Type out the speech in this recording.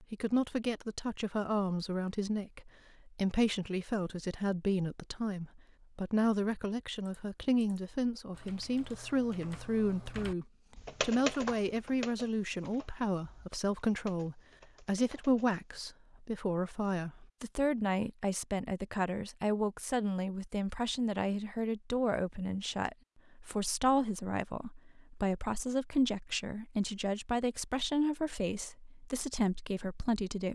He could not forget the touch of her arms around his neck, impatiently felt as it had been at the time, but now the recollection of her clinging defence of him seemed to thrill him through and through, to melt away every resolution, all power of self-control, as if it were wax before a fire. The third night I spent at the Cutters, I awoke suddenly with the impression that I had heard a door open and shut, forestall his arrival, by a process of conjecture, and to judge by the expression of her face, this attempt gave her plenty to do.